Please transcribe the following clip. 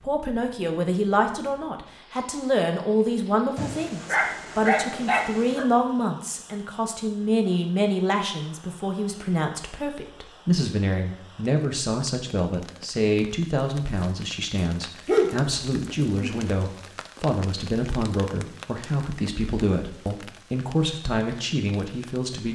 Poor Pinocchio, whether he liked it or not, had to learn all these wonderful things, but it took him 3 long months and cost him many, many lashings before he was pronounced perfect. Mrs. Veneering never saw such velvet, say 2,000 pounds as she stands. Absolute jeweler's window. Father must have been a pawnbroker, or how could these people do it? In course of time achieving what he feels to be